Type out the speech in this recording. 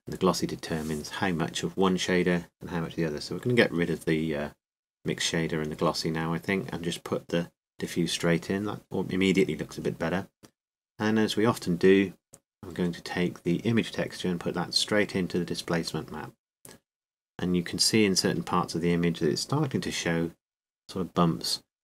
The glossy determines how much of one shader and how much of the other. So we're going to get rid of the mix shader and the glossy now, I think, and just put the diffuse straight in. That immediately looks a bit better. And as we often do, I'm going to take the image texture and put that straight into the displacement map. And you can see in certain parts of the image that it's starting to show sort of bumps.